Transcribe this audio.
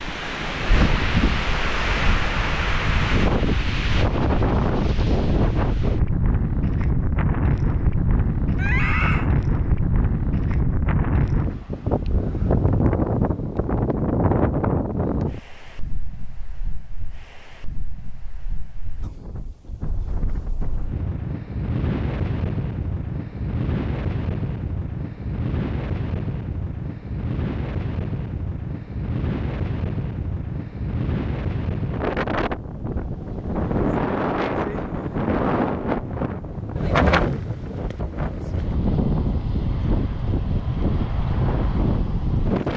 (no speech)